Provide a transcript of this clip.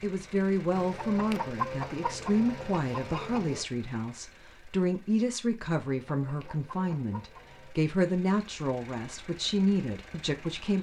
It was very well for Margaret that the extreme quiet of the Harley Street house during Edith's recovery from her confinement gave her the natural rest which she needed, which came